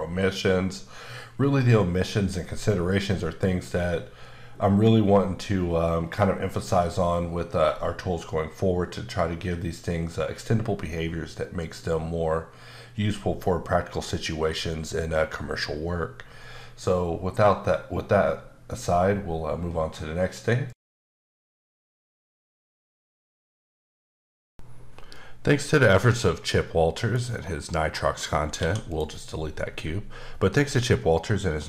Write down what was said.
omissions. Really, the omissions and considerations are things that I'm really wanting to kind of emphasize on with our tools going forward to try to give these things extendable behaviors that makes them more useful for practical situations in commercial work. So with that aside, we'll move on to the next thing. Thanks to the efforts of Chip Walters and his nitrox content, we'll just delete that cube. But thanks to Chip Walters and his